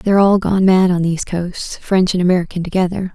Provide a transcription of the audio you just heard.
They're all gone mad on the East Coast, French and American together.